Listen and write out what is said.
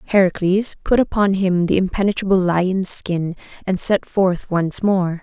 Heracles put upon him the impenetrable lion's skin and set forth once more.